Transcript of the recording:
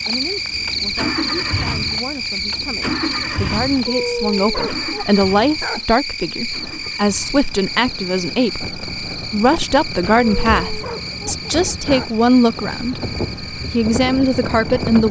In an instant, without the least sound to warn us of his coming, the garden gate swung open, and a lithe, dark figure, as swift and active as an ape, rushed up the garden path. Just take one look round. He examined the carpet and the